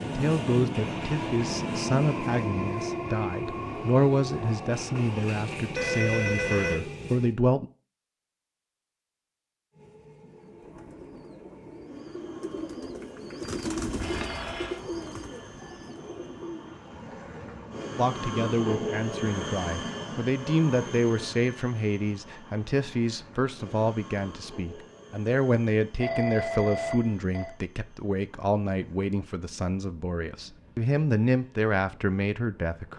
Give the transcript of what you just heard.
The tale goes that Typhoeus, son of Agnias, died, nor was it his destiny thereafter to sail any further, for they dwelt flocked together with answering cry, for they deemed that they were saved from Hades, and Typhoeus first of all began to speak. And there, when they had taken their fill of food and drink, they kept awake all night waiting for the sons of Boreas. To him the nymph thereafter made her death occur.